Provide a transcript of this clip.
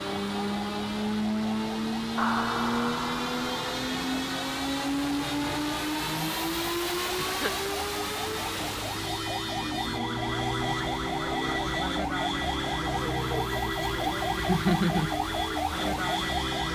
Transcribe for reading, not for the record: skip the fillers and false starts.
(no speech)